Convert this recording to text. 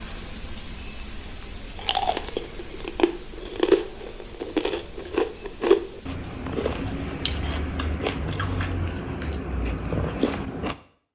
(no speech)